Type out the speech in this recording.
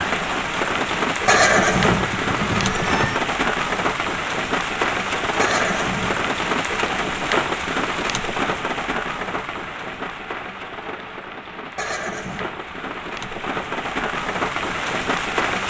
(no speech)